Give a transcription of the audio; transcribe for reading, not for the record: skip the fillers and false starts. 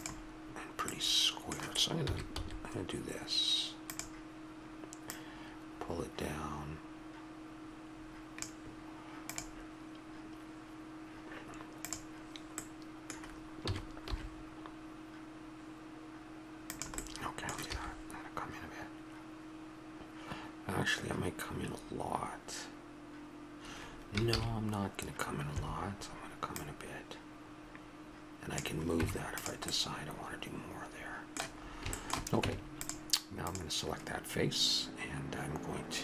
and pretty square. So I'm gonna do this. Pull it down. Okay, I'll do that. I'm gonna come in a bit. Actually, I might come in a lot. No, I'm not gonna come in a lot. I'm gonna come in a bit. And I can move that if I decide I want to do more there. Okay, now I'm going to select that face, and I'm going to